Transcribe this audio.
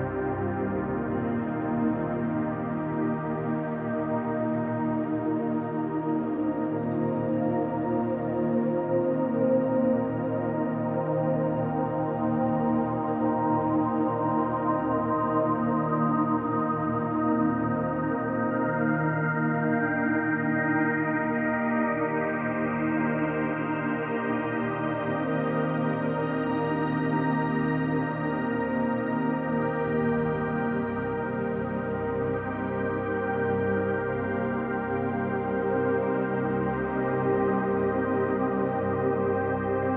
(no speech)